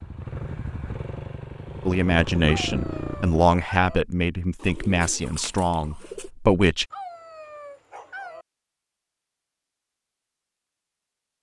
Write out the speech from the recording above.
imagination and long habit made him think Massian strong, but which